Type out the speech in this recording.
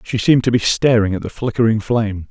She seemed to be staring at the flickering flame.